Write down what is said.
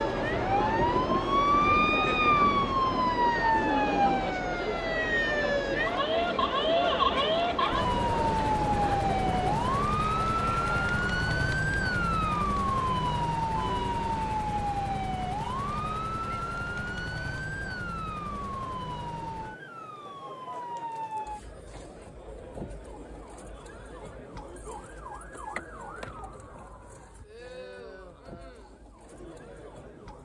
(no speech)